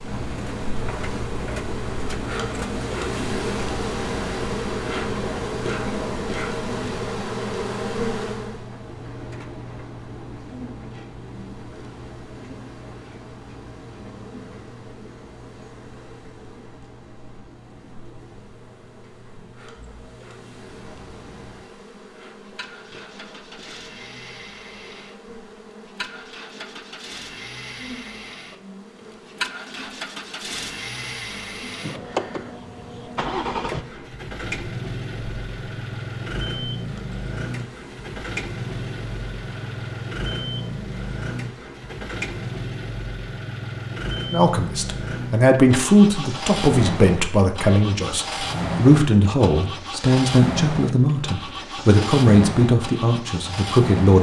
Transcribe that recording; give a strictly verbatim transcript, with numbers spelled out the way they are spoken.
An alchemist, and had been fooled to the top of his bent by the cunning Jost. Roofed and whole stands now the Chapel of the Martyr, where the comrades beat off the archers of the crooked Lord